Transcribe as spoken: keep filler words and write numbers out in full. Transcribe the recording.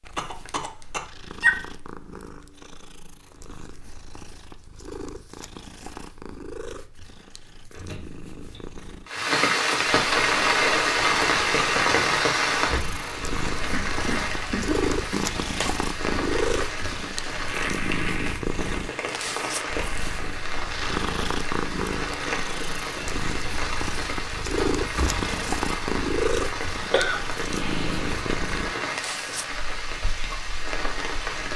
(no speech)